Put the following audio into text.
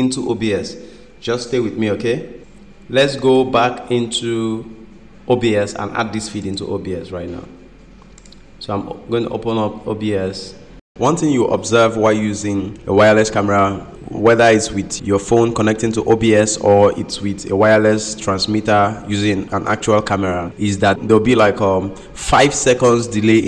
into OBS. Just stay with me, okay? Let's go back into OBS and add this feed into OBS right now. So I'm going to open up OBS. One thing you observe while using a wireless camera, whether it's with your phone connecting to OBS or it's with a wireless transmitter using an actual camera, is that there'll be like 5 seconds delay